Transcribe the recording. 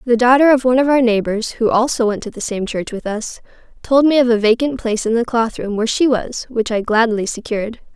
The daughter of one of our neighbors, who also went to the same church with us, told me of a vacant place in the cloth room where she was, which I gladly secured.